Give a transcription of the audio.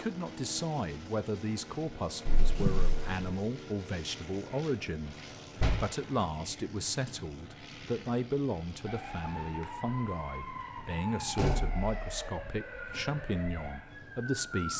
could not decide whether these corpuscles were of animal or vegetable origin, but at last it was settled that they belonged to the family of fungi, being a sort of microscopic champignon of the species